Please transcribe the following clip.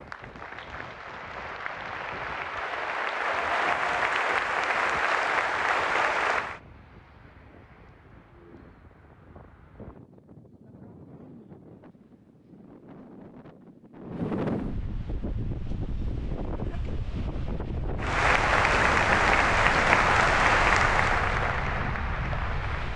(no speech)